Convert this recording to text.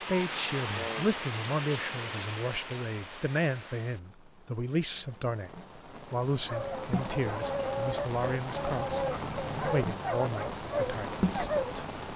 They cheered him, lifted him on their shoulders, and rushed away to demand for him the release of Darnay, while Lucian, in tears, and Mr. Lorry and Miss Pross waited all night for tidings.